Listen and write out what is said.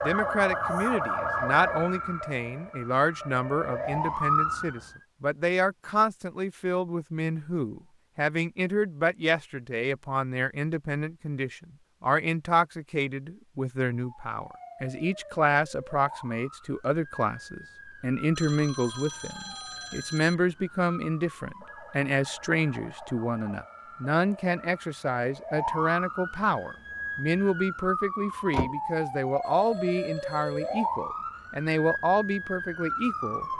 Democratic communities not only contain a large number of independent citizens, but they are constantly filled with men who, having entered but yesterday upon their independent condition, are intoxicated with their new power. As each class approximates to other classes and intermingles with them, its members become indifferent and as strangers to one another. None can exercise a tyrannical power. Men will be perfectly free because they will all be entirely equal, and they will all be perfectly equal